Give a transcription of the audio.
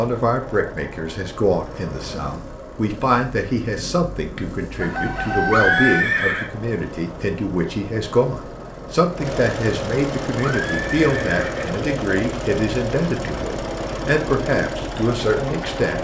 One of our brickmakers has gone in the South. We find that he has something to contribute to the well-being of the community into which he has gone. Something that has made the community feel that, in a degree, it is indebted to him, and perhaps, to a certain extent,